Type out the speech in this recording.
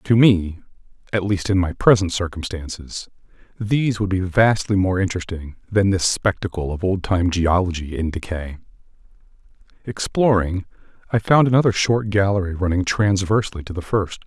To me, at least in my present circumstances, these would be vastly more interesting than this spectacle of old-time geology in decay. Exploring, I found another short gallery running transversely to the first.